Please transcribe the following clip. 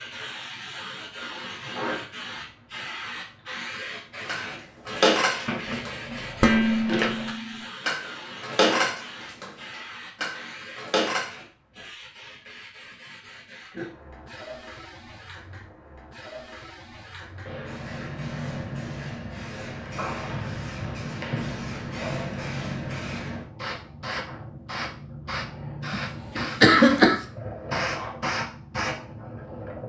(no speech)